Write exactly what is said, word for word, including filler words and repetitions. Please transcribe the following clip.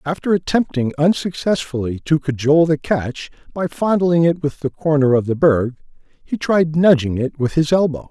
after attempting unsuccessfully to cajole the catch by fondling it with the corner of the bird, he tried nudging it with his elbow.